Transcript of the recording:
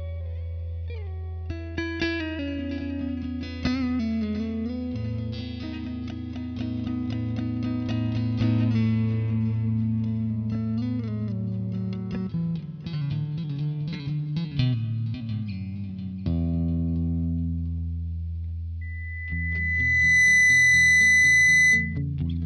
(no speech)